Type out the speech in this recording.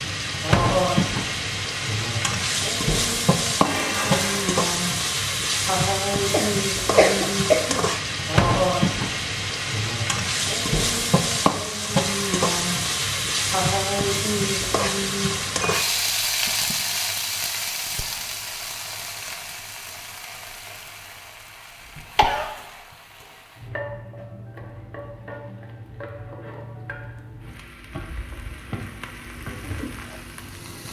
(no speech)